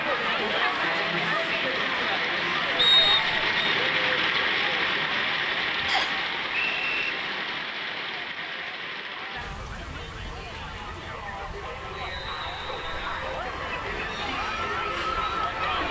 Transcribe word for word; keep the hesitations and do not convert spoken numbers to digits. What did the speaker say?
(no speech)